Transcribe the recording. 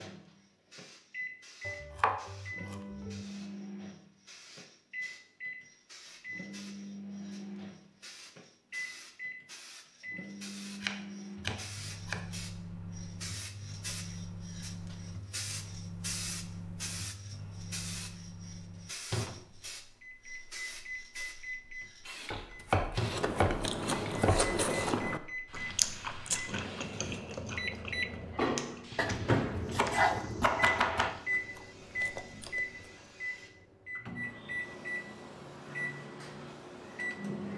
(no speech)